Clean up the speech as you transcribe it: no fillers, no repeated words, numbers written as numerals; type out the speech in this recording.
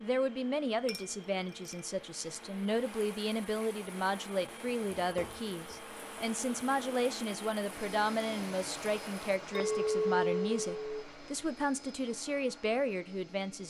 There would be many other disadvantages in such a system, notably the inability to modulate freely to other keys. And since modulation is one of the predominant and most striking characteristics of modern music, this would constitute a serious barrier to advances